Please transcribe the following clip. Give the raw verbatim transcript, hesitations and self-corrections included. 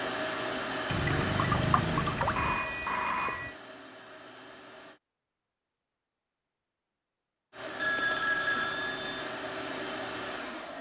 (no speech)